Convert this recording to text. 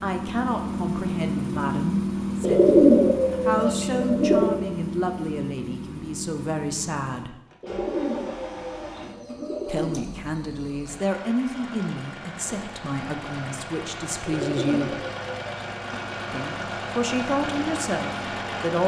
"I cannot comprehend, madam," said he, "how so charming and lovely a lady can be so very sad. Tell me candidly, is there anything in me except my ugliness which displeases you?" For she thought in herself that all